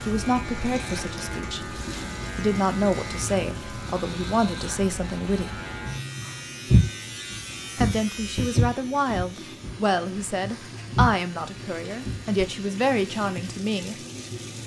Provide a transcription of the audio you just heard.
He was not prepared for such a speech. He did not know what to say, although he wanted to say something witty. Evidently she was rather wild. "Well," he said, "I am not a courier, and yet she was very charming to me."